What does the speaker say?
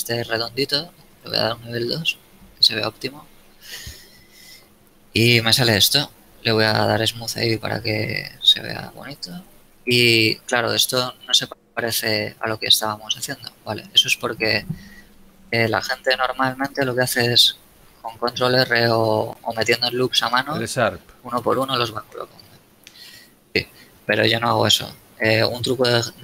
este redondito, le voy a dar un nivel 2, que se vea óptimo. Y me sale esto. Le voy a dar smooth ahí para que se vea bonito. Y claro, esto no se parece a lo que estábamos haciendo. Vale, eso es porque la gente normalmente lo que hace es con control R o metiendo en loops a mano, uno por uno los va colocando. Sí, pero yo no hago eso. Un truco de